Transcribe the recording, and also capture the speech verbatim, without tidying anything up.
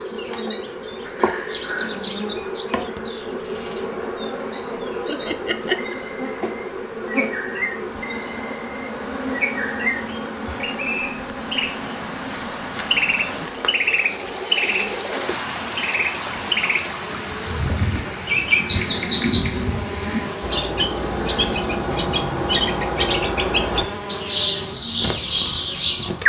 (no speech)